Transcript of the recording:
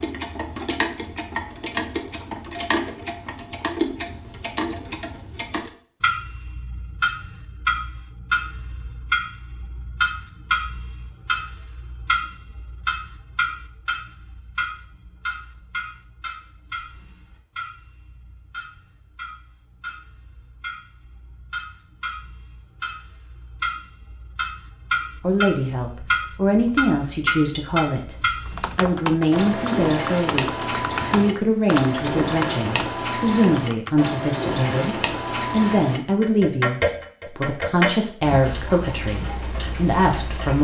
or lady help, or anything else you choose to call it. I would remain with you there for a week, till you could arrange with your dredging, presumably unsophisticated, and then I would leave you, with a conscious air of coquetry, and asked for more.